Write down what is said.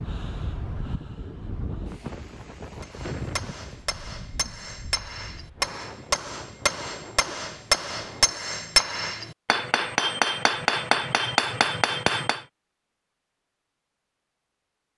(no speech)